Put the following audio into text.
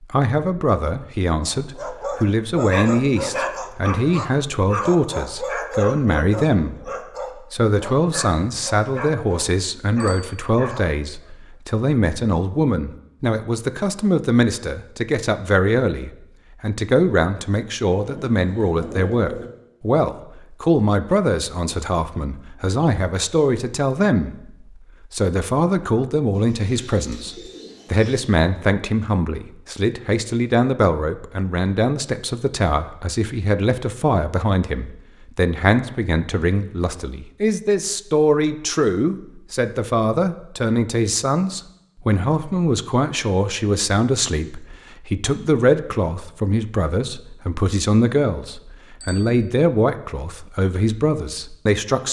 "I have a brother," he answered, "who lives away in the east, and he has 12 daughters. Go and marry them." So the 12 sons saddled their horses and rode for 12 days, till they met an old woman. Now it was the custom of the minister to get up very early, and to go round to make sure that the men were all at their work. "Well, call my brothers," answered Halfman, "as I have a story to tell them." So the father called them all into his presence. The headless man thanked him humbly, slid hastily down the bell rope, and ran down the steps of the tower as if he had left a fire behind him. Then Hans began to ring lustily. "Is this story true?" said the father, turning to his sons. When Halfman was quite sure she was sound asleep, he took the red cloth from his brothers and put it on the girls, and laid their white cloth over his brothers. They struck